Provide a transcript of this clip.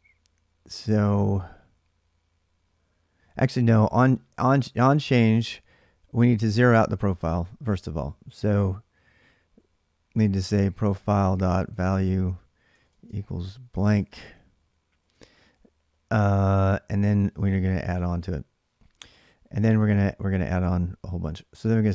So actually, no, on change, we need to zero out the profile first of all. So we need to say profile.value equals blank. And then we're going to add on to it. And then we're going to add on a whole bunch. So then we're going to